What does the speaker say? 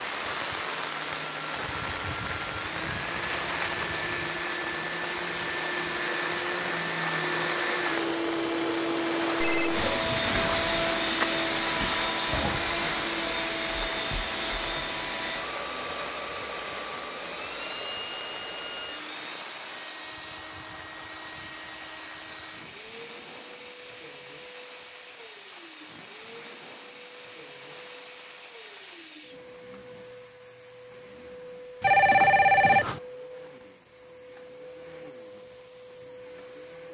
(no speech)